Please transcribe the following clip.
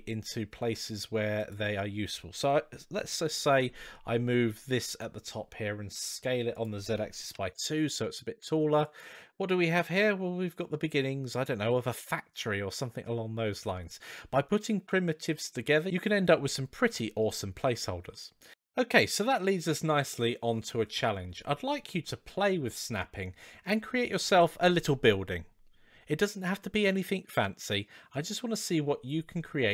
into places where they are useful. So let's just say I move this at the top here and scale it on the z-axis by 2, so it's a bit taller. What do we have here? Well, we've got the beginnings, I don't know, of a factory or something along those lines. By putting primitives together, you can end up with some pretty awesome placeholders. Okay, so that leads us nicely onto a challenge. I'd like you to play with snapping and create yourself a little building. It doesn't have to be anything fancy. I just want to see what you can create